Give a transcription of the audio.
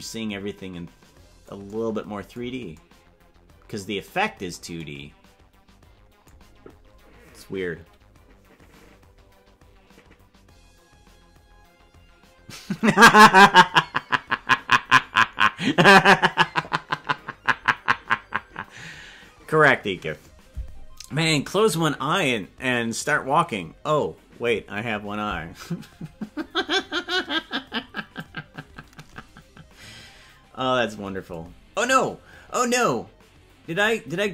seeing everything in a little bit more 3D. Because the effect is 2D. It's weird. Correct, Ekif. Man, close one eye and start walking. Oh, wait, I have one eye. Oh, that's wonderful. Oh no! Oh no! Did I